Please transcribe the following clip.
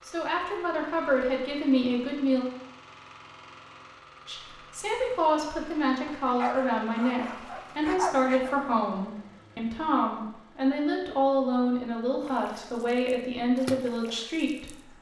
So after Mother Hubbard had given me a good meal, Santa Claus put the magic collar around my neck, and I started for home, and Tom, and they lived all alone in a little hut away at the end of the village street,